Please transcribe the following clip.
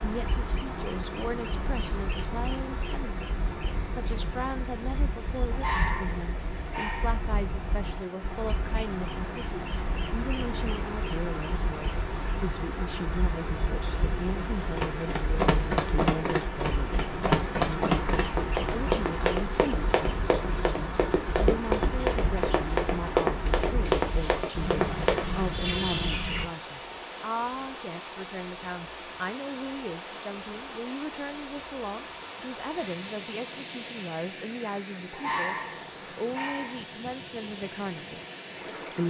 and yet his features wore an expression of smiling tenderness, such as Franz had never before witnessed in him. His black eyes especially were full of kindness and pity. Even when she would not hear Elena's voice, so sweetly she granted his wish that the infant boy might be allowed to know his son again, which he was in continual anticipation, although Monsieur's objection would not alter truly the achievement of an imaginative writer. "Ah, yes," returned the Count, "I know who he is. Gentlemen, will you return to the salon?" It was evident that the execution was, in the eyes of the people, only the commencement of a carnival.